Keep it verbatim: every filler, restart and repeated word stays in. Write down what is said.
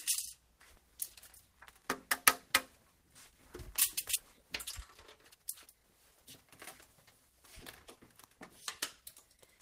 (no speech)